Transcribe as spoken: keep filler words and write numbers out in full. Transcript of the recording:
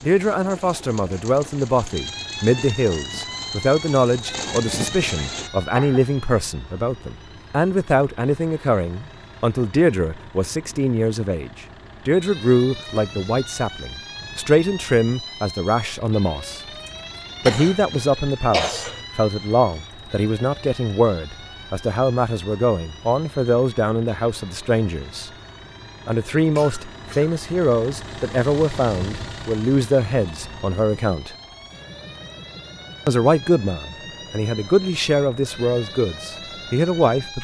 Deirdre and her foster mother dwelt in the bothy, mid the hills, without the knowledge or the suspicion of any living person about them, and without anything occurring until Deirdre was sixteen years of age. Deirdre grew like the white sapling, straight and trim as the rash on the moss. But he that was up in the palace felt it long that he was not getting word as to how matters were going on for those down in the house of the strangers. And the three most famous heroes that ever were found will lose their heads on her account. He was a right good man, and he had a goodly share of this world's goods. He had a wife, but